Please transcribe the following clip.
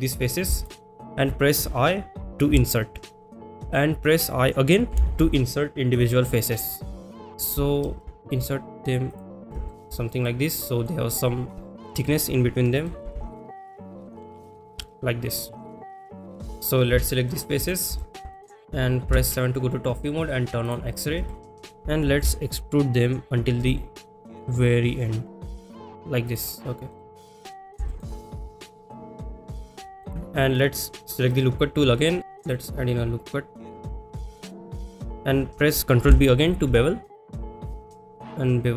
these faces and press I to insert, and press I again to insert individual faces. So insert them something like this, so they have some thickness in between them like this. So let's select these faces and press 7 to go to top view mode and turn on X-ray, and let's extrude them until the very end like this. Okay, and let's select the loop cut tool again. Let's add in a loop cut and press Ctrl B again to bevel and bevel